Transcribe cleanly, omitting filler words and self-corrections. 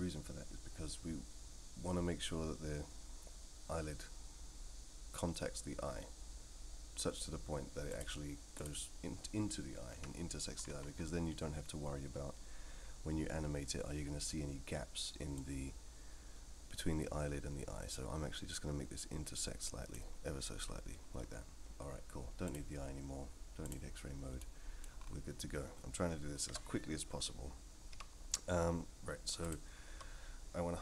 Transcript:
reason for that is because we want to make sure that the eyelid contacts the eye, such to the point that it actually goes into the eye and intersects the eye, because then you don't have to worry about, when you animate it, are you going to see any gaps in between the eyelid and the eye. So I'm actually just going to make this intersect slightly, ever so slightly, like that. Alright, cool. Don't need the eye anymore, don't need X-ray mode, we're good to go. I'm trying to do this as quickly as possible. Right, so I want to